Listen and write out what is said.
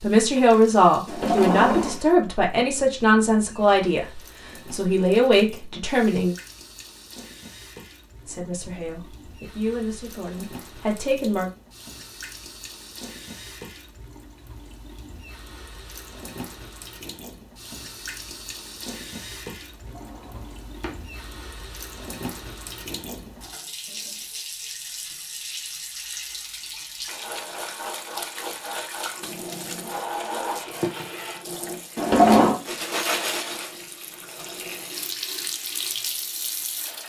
But Mr. Hale resolved he would not be disturbed by any such nonsensical idea. So he lay awake, determining, said Mr. Hale, if you and Mr. Thornton had taken